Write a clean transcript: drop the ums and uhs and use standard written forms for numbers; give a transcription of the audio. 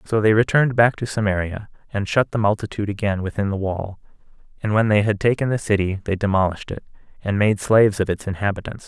So they returned back to Samaria, and shut the multitude again within the wall. And when they had taken the city, they demolished it, and made slaves of its inhabitants.